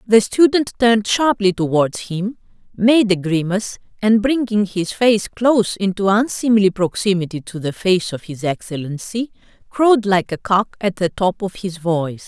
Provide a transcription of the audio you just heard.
The student turned sharply towards him, made a grimace, and bringing his face close into unseemly proximity to the face of His Excellency, crowed like a cock at the top of his voice.